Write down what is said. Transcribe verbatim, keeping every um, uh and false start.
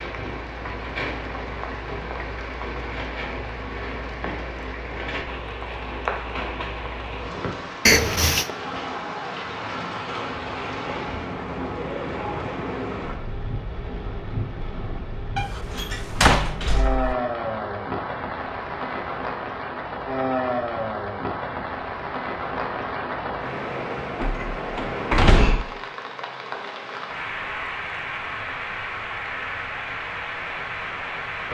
(no speech)